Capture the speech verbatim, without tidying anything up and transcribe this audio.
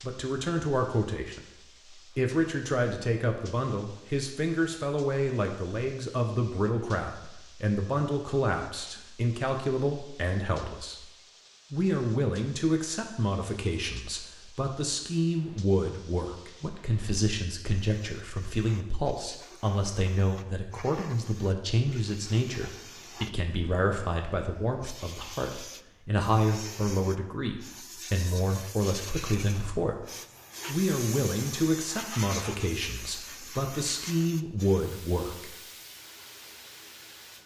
But to return to our quotation. If Richard tried to take up the bundle, his fingers fell away like the legs of the brittle crab, and the bundle collapsed, incalculable and helpless. We are willing to accept modifications, but the scheme would work. What can physicians conjecture from feeling the pulse, unless they know that according as the blood changes its nature, it can be rarefied by the warmth of the heart in a higher or lower degree, and more or less quickly than before? We are willing to accept modifications, but the scheme would work.